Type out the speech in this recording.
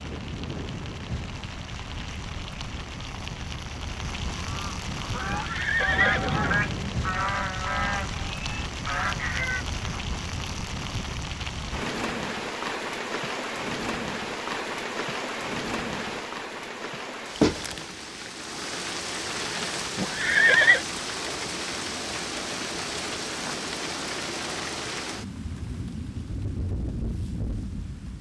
(no speech)